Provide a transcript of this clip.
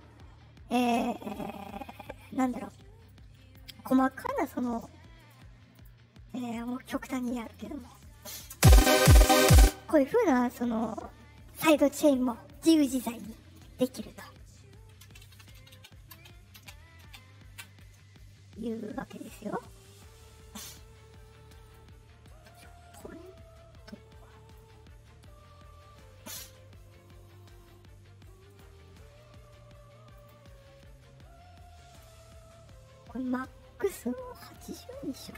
なんだろう、細かなその、もう極端にやるけども、こういう風なそのサイドチェーンも自由自在にできるというわけですよ。これマックスを80にしよ